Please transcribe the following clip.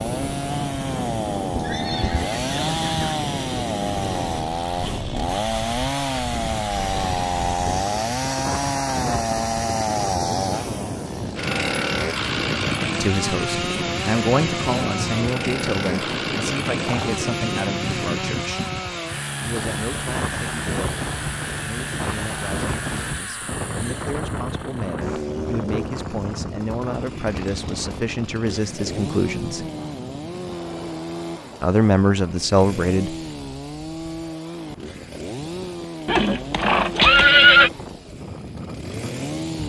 To his host, I'm going to call on Samuel Beethoven and see if I can't get something out of him for our church. He was at no time in the clearest possible manner. He would make his points, and no amount of prejudice was sufficient to resist his conclusions. Other members of the celebrated